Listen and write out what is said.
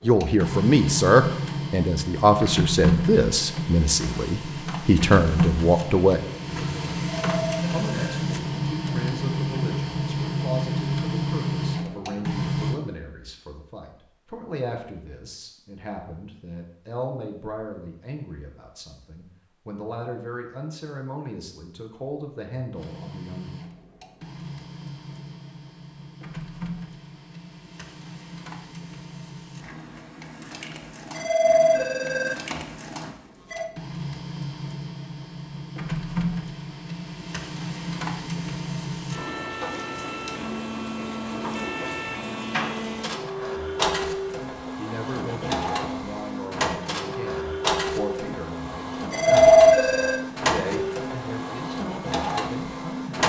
"You'll hear from me, sir." And as the officer said this menacingly, he turned and walked away. On the next morning, 2 friends of the belligerents were closeted for the purpose of arranging the preliminaries for the fight. Shortly after this, it happened that L made Brierly angry about something, when the latter very unceremoniously took hold of the handle on the young man.